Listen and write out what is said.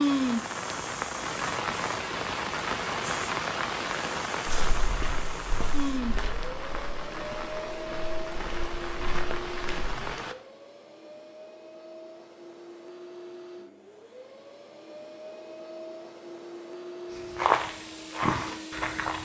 Hmm. Hmm.